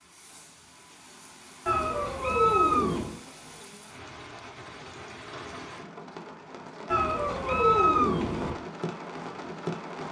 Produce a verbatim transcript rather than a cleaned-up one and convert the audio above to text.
(no speech)